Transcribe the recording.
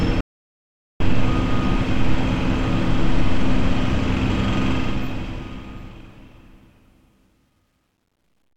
(no speech)